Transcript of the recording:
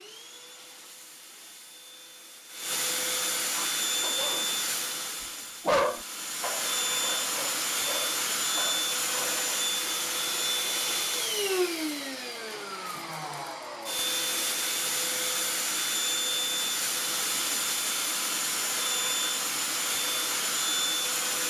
(no speech)